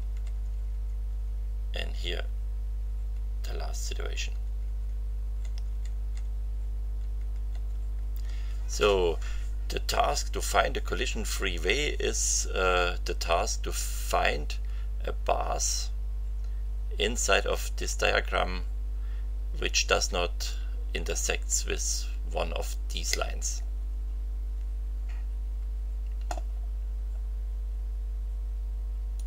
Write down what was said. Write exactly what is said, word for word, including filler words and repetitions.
and here the last situation. So the task to find a collision-free way is uh, the task to find a path inside of this diagram which does not intersect with one of these lines.